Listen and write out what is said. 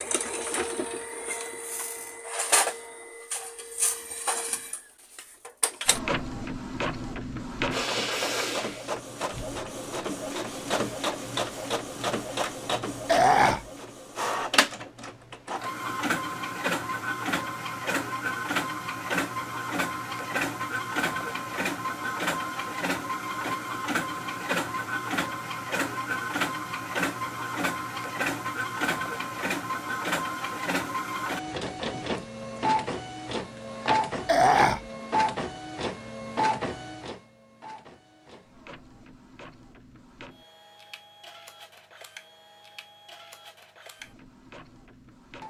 (no speech)